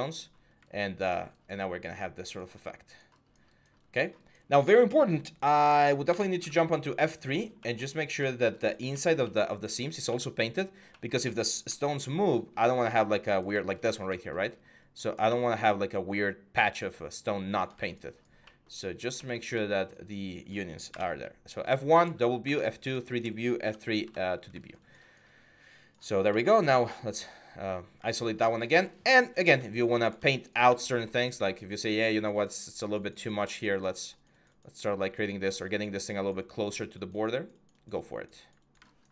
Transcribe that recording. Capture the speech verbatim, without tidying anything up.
and uh, and now we're gonna have this sort of effect. Okay. Now, very important. I would definitely need to jump onto F three and just make sure that the inside of the of the seams is also painted, because if the stones move, I don't want to have like a weird like this one right here, right? So I don't want to have like a weird patch of a stone not painted. So just make sure that the unions are there. So F one, double view, F two, three D view, F three, uh, two D view. So there we go. Now let's uh, isolate that one again. And again, if you want to paint out certain things, like if you say, yeah, you know what, it's, it's a little bit too much here, let's let's start like creating this or getting this thing a little bit closer to the border. Go for it.